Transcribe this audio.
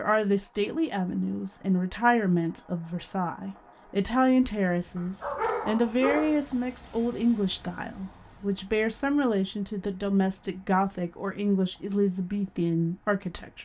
are the stately avenues and retirements of Versailles, Italian terraces, and a various mixed Old English style, which bears some relation to the domestic Gothic or English Elizabethan architecture.